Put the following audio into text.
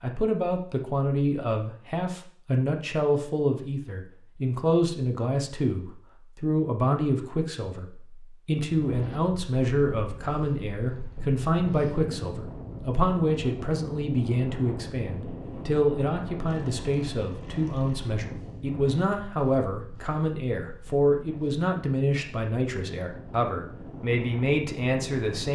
I put about the quantity of half a nutshell full of ether, enclosed in a glass tube, through a body of quicksilver, into an ounce measure of common air, confined by quicksilver, upon which it presently began to expand, till it occupied the space of 2 ounce measure. It was not, however, common air, for it was not diminished by nitrous air. However, may be made to answer the same